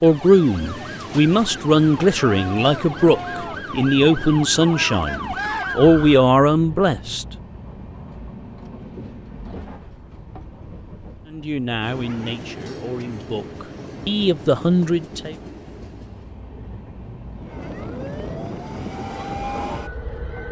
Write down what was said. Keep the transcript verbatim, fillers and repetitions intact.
or groom, we must run glittering like a brook in the open sunshine, or we are unblessed. And you now in nature or in book, he of the hundred tales.